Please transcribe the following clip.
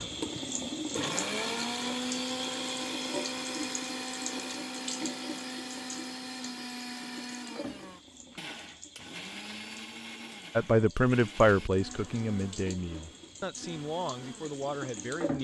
By the primitive fireplace, cooking a midday meal. Not seem long before the water had very